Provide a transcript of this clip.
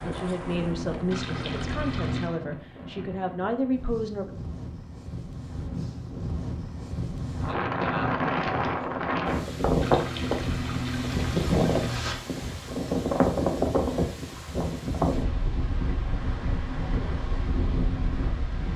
and she had made herself mistress of its contents. However, she could have neither repose nor...